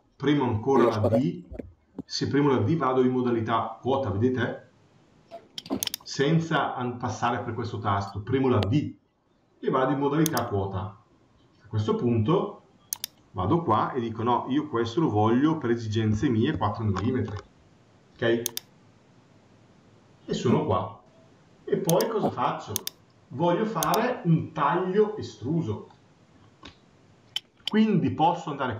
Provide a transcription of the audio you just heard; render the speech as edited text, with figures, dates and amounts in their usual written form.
premo ancora la D, se premo la D vado in modalità vuota, vedete? Senza passare per questo tasto, premo la D e vado in modalità quota. A questo punto vado qua e dico no, io questo lo voglio per esigenze mie 4 mm, ok? E sono qua. E poi cosa faccio? Voglio fare un taglio estruso. Quindi posso andare